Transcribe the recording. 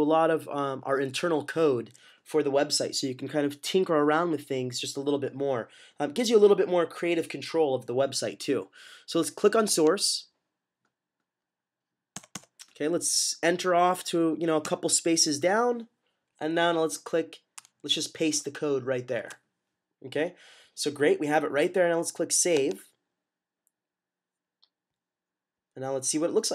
a lot of our internal code for the website, so you can kind of tinker around with things just a little bit more. It gives you a little bit more creative control of the website too. So let's click on source. Okay, let's enter off to a couple spaces down, and now let's just paste the code right there. Okay, so great, we have it right there. Now let's click save, and now let's see what it looks like.